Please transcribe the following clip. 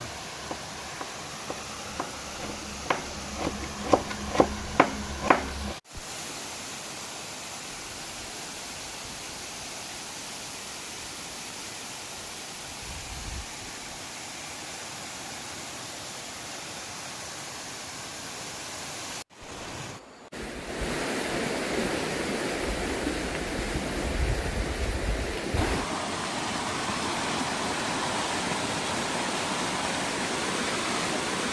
(no speech)